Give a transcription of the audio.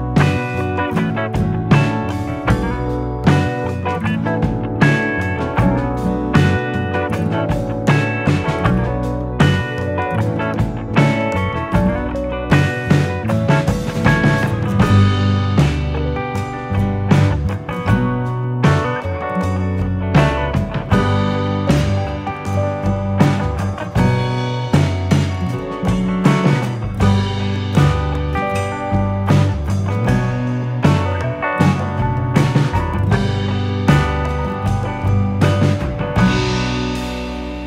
(no speech)